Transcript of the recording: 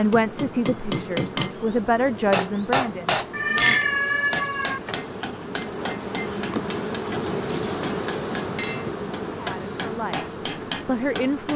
and went to see the pictures with a better judge than Brandon. For life, but her influence